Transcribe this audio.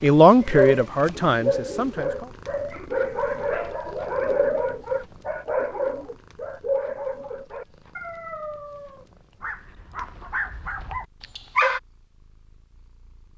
A long period of hard times is sometimes called.